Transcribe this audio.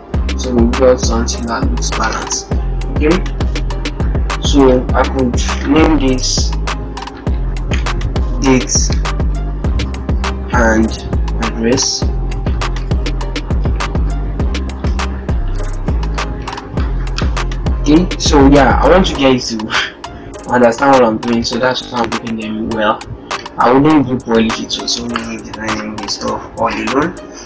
So we got something that looks balanced. Okay, so I could name this date and address. Okay, so yeah, I want you guys to understand what I'm doing, so that's why I'm doing them well. I wouldn't do poorly if it was only designing this stuff all alone.